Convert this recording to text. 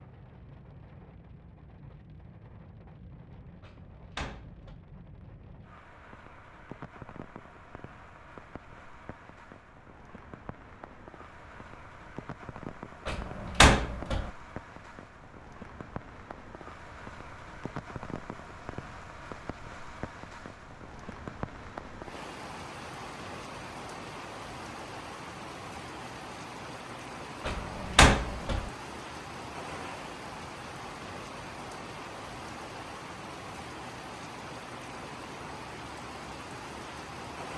(no speech)